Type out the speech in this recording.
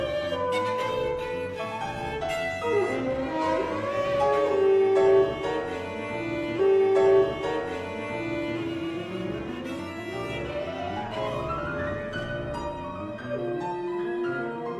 (no speech)